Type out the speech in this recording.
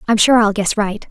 I'm sure I'll guess right.